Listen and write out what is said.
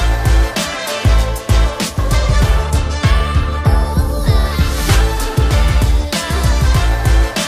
(no speech)